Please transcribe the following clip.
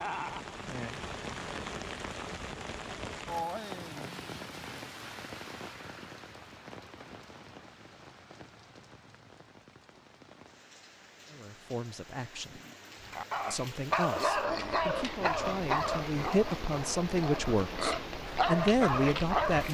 โอ้ยforms of action. Something else. We keep on trying till we hit upon something which works. And then we adopt that